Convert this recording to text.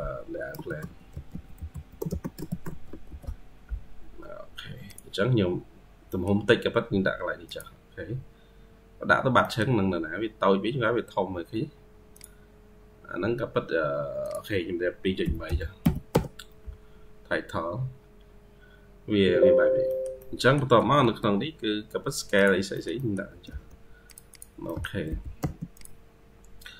អ្នកផ្លែអូខេអញ្ចឹងខ្ញុំទំហំតិចក៏ប៉ុតខ្ញុំដាក់កន្លែងនេះចុះអូខេដាក់ទៅបាត់ឈឹងនឹងណាវាតូចវិញវាធំហើយឃើញអាហ្នឹងក៏ប៉ុតអូខេខ្ញុំរៀប 2.8 ចុះ title វាបែបនេះអញ្ចឹងបន្ទាប់មកនៅក្នុងនេះគឺក៏ប៉ុត scale អីស្អីខ្ញុំដាក់ចុះអូខេ